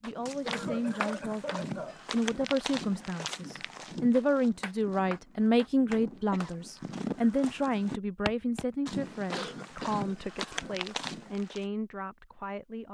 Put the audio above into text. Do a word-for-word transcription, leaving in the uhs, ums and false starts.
be always the same joyful thing, in whatever circumstances, endeavoring to do right and making great blunders, and then trying to be brave in setting to afresh. Calm took its place, and Jane dropped quietly